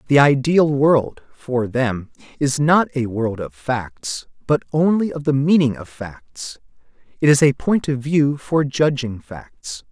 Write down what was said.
The ideal world, for them, is not a world of facts, but only of the meaning of facts. It is a point of view for judging facts.